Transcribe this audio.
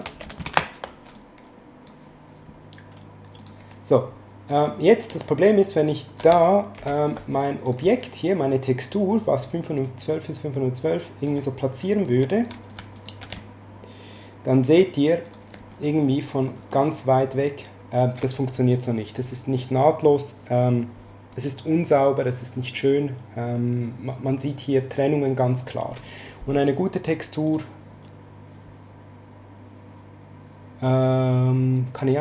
So, jetzt das Problem ist, wenn ich da mein Objekt hier, meine Textur, was 512 ist 512, irgendwie so platzieren würde, dann seht ihr irgendwie von ganz weit weg, das funktioniert so nicht. Das ist nicht nahtlos, es ist unsauber, es ist nicht schön, man sieht hier Trennungen ganz klar. Und eine gute Textur kann ich